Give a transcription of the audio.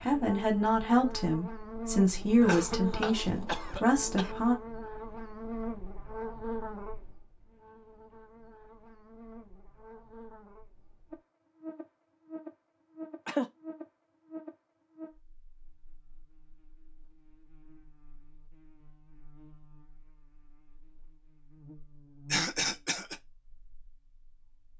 Heaven had not helped him, since here was temptation, thrust upon